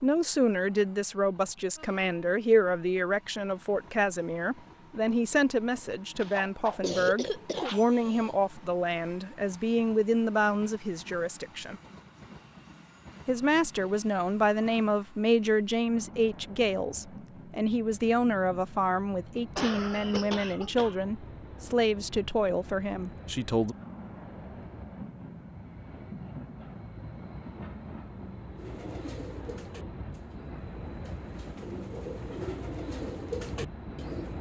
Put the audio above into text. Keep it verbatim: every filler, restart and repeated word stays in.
No sooner did this robustious commander hear of the erection of Fort Casimir than he sent a message to Van Poffenburgh, warning him off the land, as being within the bounds of his jurisdiction. His master was known by the name of Major James H. Gales, and he was the owner of a farm with eighteen men, women, and children, slaves to toil for him. She told